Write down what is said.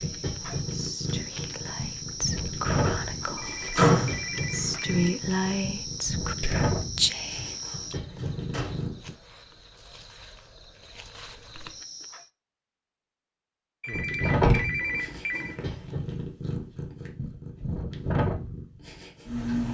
Streetlight Chronicles. Streetlight Jane.